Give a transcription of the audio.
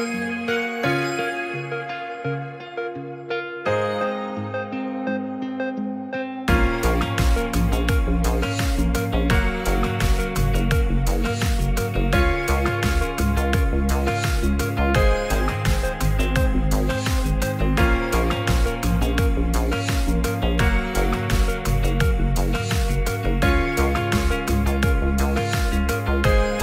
(no speech)